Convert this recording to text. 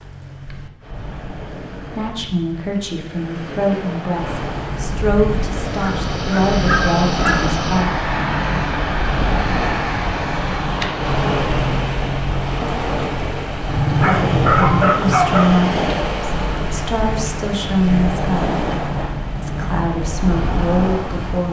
Fetching a kerchief from her throat and breast, strove to staunch the blood that welled into his heart. Over the eastern mountaintops, stars still shone in the sky, as a cloud of smoke rolled before